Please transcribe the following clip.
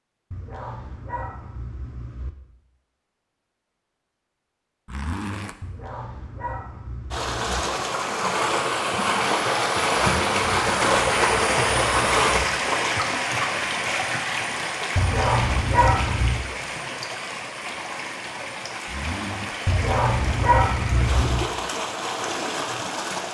(no speech)